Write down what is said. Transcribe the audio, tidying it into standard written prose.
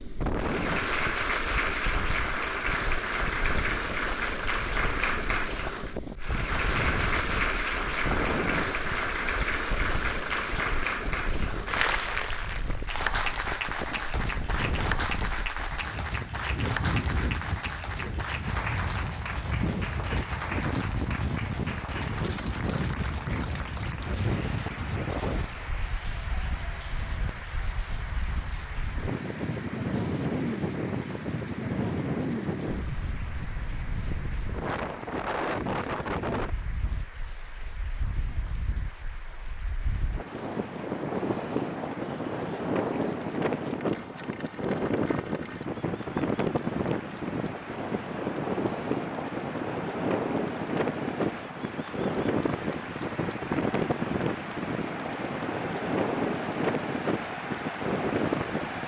(no speech)